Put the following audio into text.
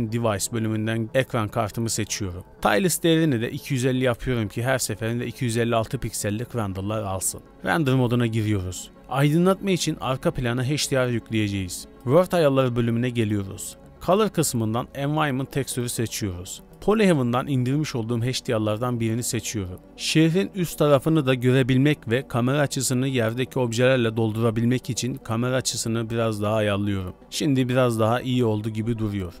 Device bölümünden ekran kartımı seçiyorum. Stylus değerini de 250 yapıyorum ki her seferinde 256 piksellik renderlar alsın. Render moduna giriyoruz. Aydınlatma için arka plana HDR yükleyeceğiz. Word ayarları bölümüne geliyoruz. Color kısmından Environment Texture'ı seçiyoruz. Polyheaven'dan indirmiş olduğum HDR'lardan birini seçiyorum. Şehrin üst tarafını da görebilmek ve kamera açısını yerdeki objelerle doldurabilmek için kamera açısını biraz daha ayarlıyorum. Şimdi biraz daha iyi oldu gibi duruyor.